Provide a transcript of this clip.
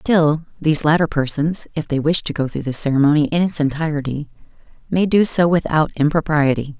Still, these latter persons, if they wish to go through this ceremony in its entirety, may do so without impropriety.